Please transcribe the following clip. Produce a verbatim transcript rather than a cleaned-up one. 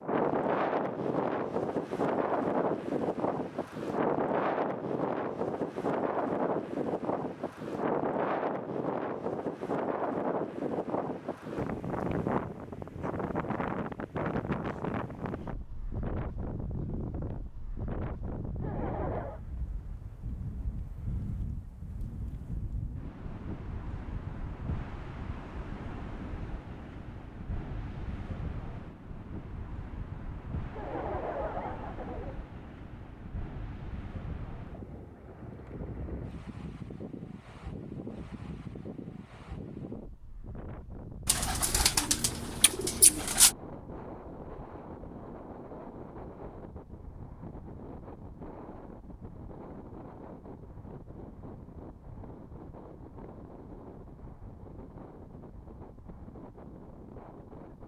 (no speech)